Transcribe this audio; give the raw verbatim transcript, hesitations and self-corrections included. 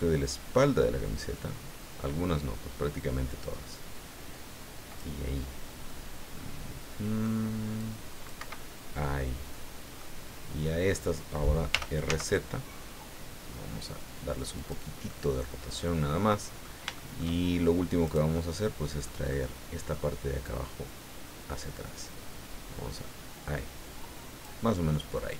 parte de la espalda de la camiseta, algunas no, pues prácticamente todas. Y ahí. Mm, ahí. Y a estas ahora R Z. Vamos a darles un poquitito de rotación nada más. Y lo último que vamos a hacer pues es traer esta parte de acá abajo hacia atrás. Vamos a ahí. Más o menos por ahí.